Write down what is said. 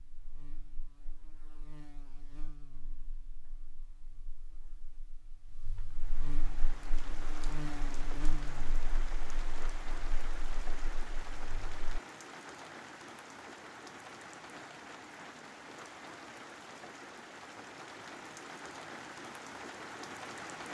(no speech)